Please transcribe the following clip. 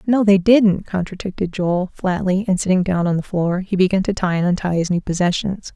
No, they didn't, contradicted Joel flatly, and sitting down on the floor, he began to tie and untie his new possessions.